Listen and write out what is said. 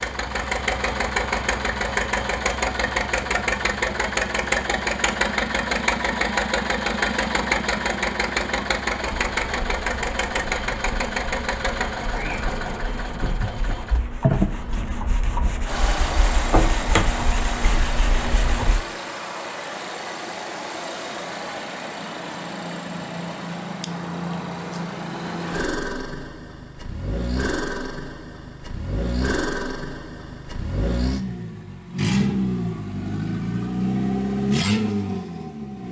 (no speech)